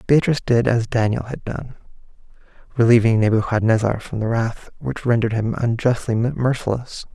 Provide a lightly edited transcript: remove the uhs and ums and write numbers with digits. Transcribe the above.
Beatrice did as Daniel had done, relieving Nebuchadnezzar from the wrath which rendered him unjustly merciless.